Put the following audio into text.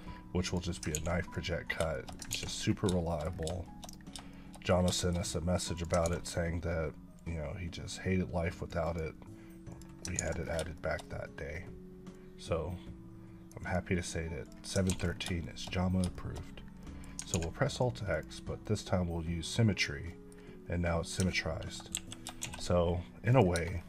which will just be a knife project cut. It's just super reliable. Jono sent us a message about it saying that, you know, he just hated life without it. We had it added back that day. So I'm happy to say that 713 is JAMA approved. So we'll press Alt-X, but this time we'll use symmetry, and now it's symmetrized. So in a way,